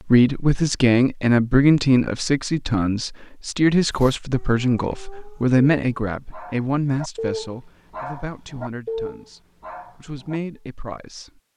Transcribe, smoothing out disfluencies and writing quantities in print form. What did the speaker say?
Reed, with his gang and a brigantine of 60 tons, steered his course for the Persian Gulf, where they met a grab, a one-mast vessel of about 200 tons, which was made a prize.